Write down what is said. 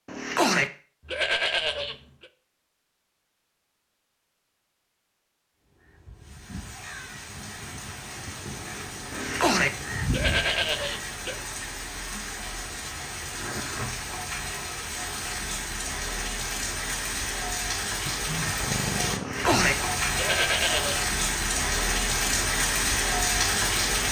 (no speech)